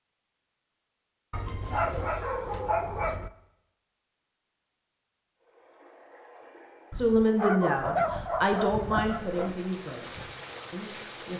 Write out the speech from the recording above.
Suleiman bin Daud. I don't mind putting things like